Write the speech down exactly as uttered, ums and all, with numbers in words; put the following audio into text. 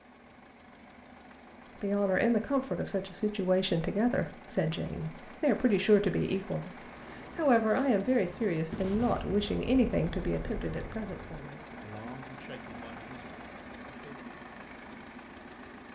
"The honor and the comfort of such a situation together," said Jane. "They are pretty sure to be equal. However, I am very serious in not wishing anything to be attempted at present for me."